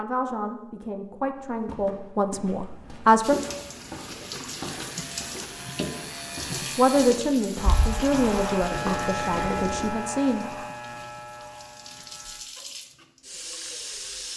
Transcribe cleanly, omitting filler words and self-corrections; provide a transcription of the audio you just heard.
Valjean became quite tranquil once more. As for whether the chimney top was really in the direction of the shadow that she had seen.